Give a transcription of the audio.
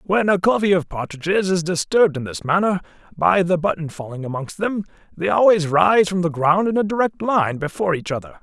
When a covey of partridges is disturbed in this manner, by the button falling amongst them, they always rise from the ground in a direct line before each other.